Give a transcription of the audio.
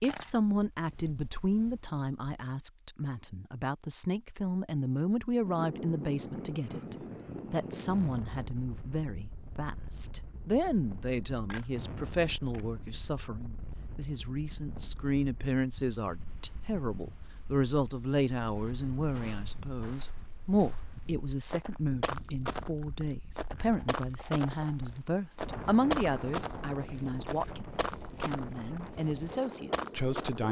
If someone acted between the time I asked Matten about the snake film and the moment we arrived in the basement to get it, that someone had to move very fast. Then they tell me his professional work is suffering, that his recent screen appearances are terrible, the result of late hours and worry, I suppose. More. It was a second murder in 4 days, apparently by the same hand as the first. Among the others, I recognized Watkins, the cameraman, and his associate. Chose to dine